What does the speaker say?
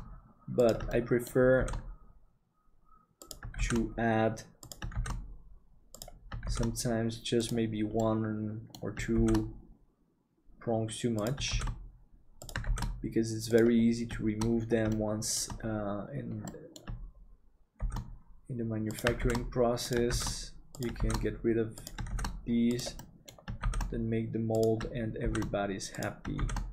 but I prefer to add sometimes just maybe 1 or 2 prongs too much, because it's very easy to remove them once in the manufacturing process. You can get rid of these, then make the mold, and everybody's happy.